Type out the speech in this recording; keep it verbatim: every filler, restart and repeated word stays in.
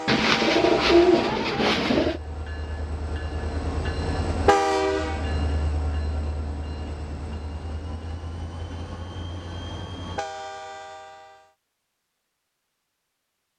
(no speech)